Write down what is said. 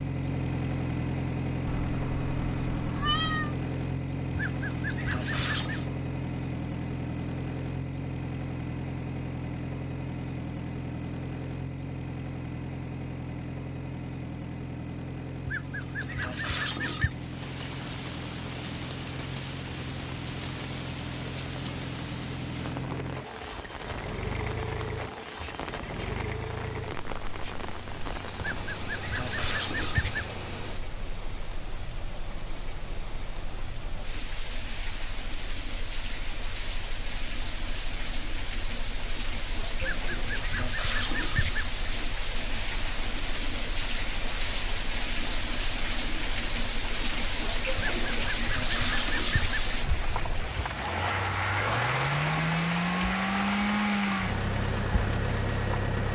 (no speech)